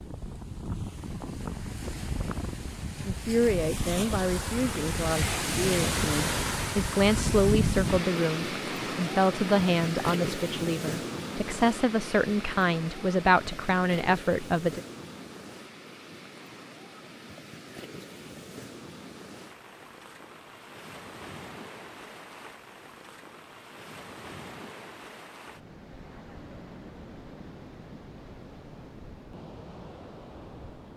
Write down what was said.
Infuriate then by refusing to experience me. His glance slowly circled the room and fell to the hand on the switch lever. Success of a certain kind was about to crown an effort of a